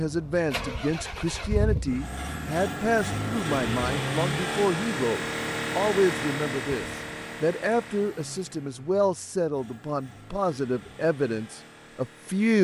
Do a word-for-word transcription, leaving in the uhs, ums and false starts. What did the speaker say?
has advanced against Christianity had passed through my mind long before he wrote. Always remember this, that after a system is well settled upon positive evidence, a few